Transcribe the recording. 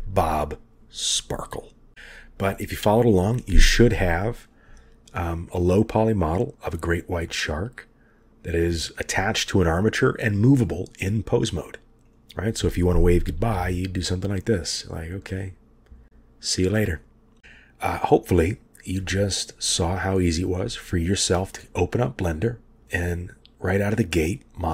Bob Sparkle. But if you followed along, you should have a low poly model of a great white shark that is attached to an armature and movable in pose mode, right? So if you want to wave goodbye, you do something like this, like, okay, see you later. Hopefully, you just saw how easy it was for yourself to open up Blender and right out of the gate,